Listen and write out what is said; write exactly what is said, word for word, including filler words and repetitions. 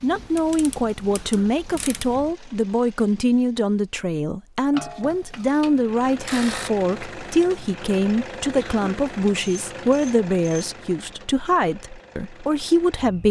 Not knowing quite what to make of it all, the boy continued on the trail and went down the right-hand fork till he came to the clump of bushes where the bears used to hide, or he would have been